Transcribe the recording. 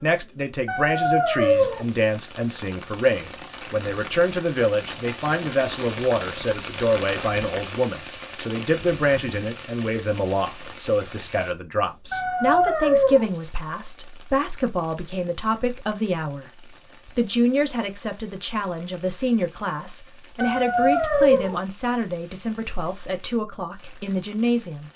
Next, they take branches of trees and dance and sing for rain. When they return to the village, they find a vessel of water set at the doorway by an old woman. So they dip their branches in it and wave them aloft, so as to scatter the drops. Now that Thanksgiving was past, basketball became the topic of the hour. The juniors had accepted the challenge of the senior class and had agreed to play them on Saturday, December 12th at 2 o'clock in the gymnasium.